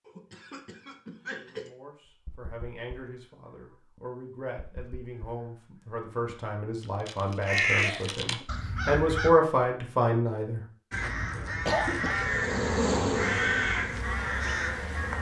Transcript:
remorse for having angered his father, or regret at leaving home for the first time in his life on bad terms with him, and was horrified to find neither.